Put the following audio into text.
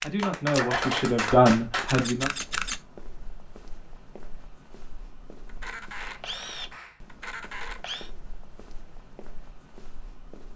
I do not know what we should have done had we not.